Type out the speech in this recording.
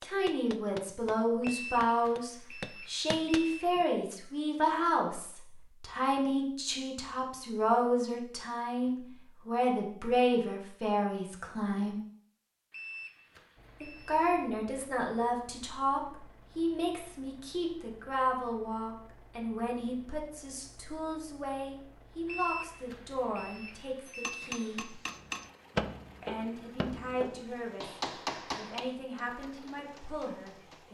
Tiny woods below whose boughs shady fairies weave a house. Tiny treetops rose or time where the braver fairies climb. The gardener does not love to talk. He makes me keep the gravel walk. And when he puts his tools away, he locks the door and takes the key. And had been tied to her wrist. If anything happened, he might pull her